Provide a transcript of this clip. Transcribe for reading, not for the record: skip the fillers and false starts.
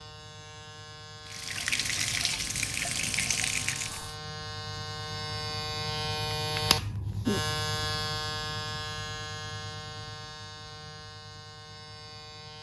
(no speech)